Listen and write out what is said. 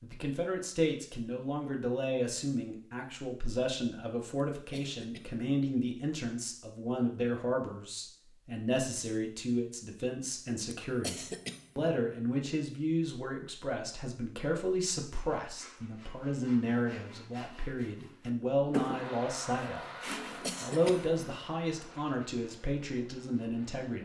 The Confederate States can no longer delay assuming actual possession of a fortification commanding the entrance of one of their harbors and necessary to its defense and security. The letter in which his views were expressed has been carefully suppressed in the partisan narratives of that period and well nigh lost sight of, although it does the highest honor to his patriotism and integrity.